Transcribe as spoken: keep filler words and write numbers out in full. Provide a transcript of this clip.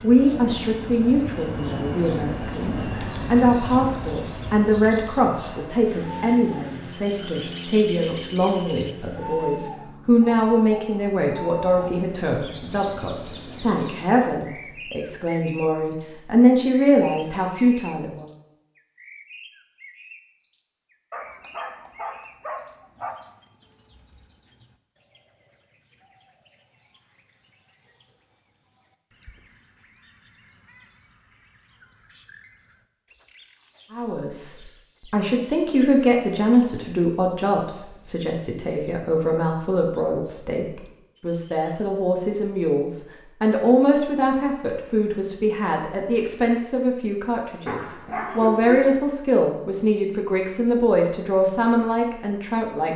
We are strictly neutral here, we Americans, and our passport and the Red Cross will take us anywhere in safety. Tavia looked longingly at the boys, who now were making their way to what Dorothy had termed Dovecote. "Thank heaven!" exclaimed Maureen, and then she realized how futile it was. Hours. "I should think you could get the janitor to do odd jobs," suggested Tavia over a mouthful of broiled steak. It was there for the horses and mules, and almost without effort food was to be had at the expense of a few cartridges, while very little skill was needed for Griggs and the boys to draw salmon-like and trout-like